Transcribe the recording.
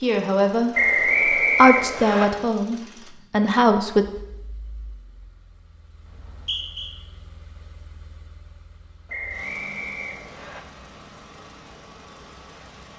Here, however, art thou at home, an house with